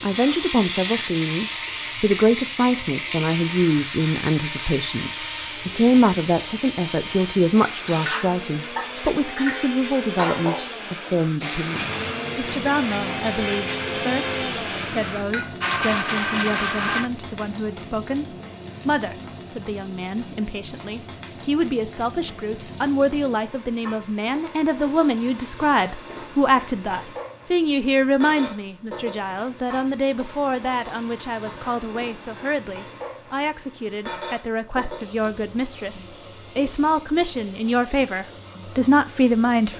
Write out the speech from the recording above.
I ventured upon several themes with a greater frankness than I had used in Anticipations. I came out of that second effort guilty of much rash writing, but with considerable development of formed opinion. Mr. Brownlow, I believe, sir, said Rose, glancing from the other gentleman to the one who had spoken. Mother, said the young man, impatiently, he would be a selfish brute, unworthy alike of the name of man and of the woman you describe, who acted thus. Seeing you here reminds me, Mr. Giles, that on the day before that on which I was called away so hurriedly, I executed, at the request of your good mistress, a small commission in your favour. Does not free the mind